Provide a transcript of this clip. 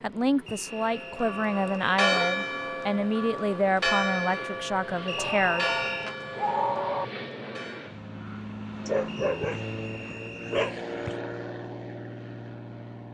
At length the slight quivering of an eyelid, and immediately thereupon an electric shock of a terror.